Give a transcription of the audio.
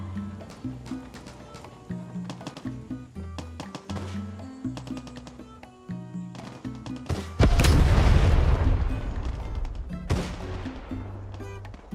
(no speech)